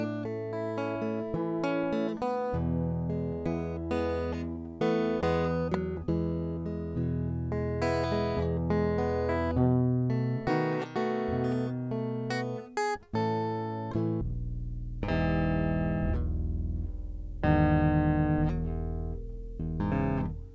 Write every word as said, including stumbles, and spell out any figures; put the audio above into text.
(no speech)